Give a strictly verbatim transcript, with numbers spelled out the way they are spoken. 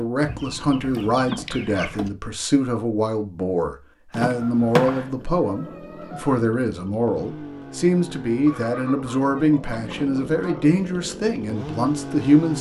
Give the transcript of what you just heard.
A reckless hunter rides to death in the pursuit of a wild boar, and the moral of the poem, for there is a moral, seems to be that an absorbing passion is a very dangerous thing and blunts the human